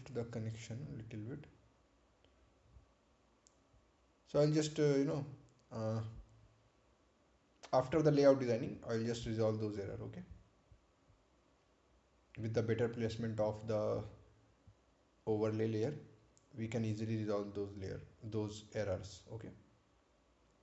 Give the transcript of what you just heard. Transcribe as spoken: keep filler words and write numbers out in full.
the connection a little bit. So I'll just uh, you know uh, after the layout designing I'll just resolve those errors, okay, with the better placement of the overlay layer we can easily resolve those layer those errors, okay.